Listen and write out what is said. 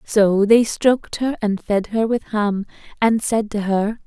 So they stroked her and fed her with ham, and said to her,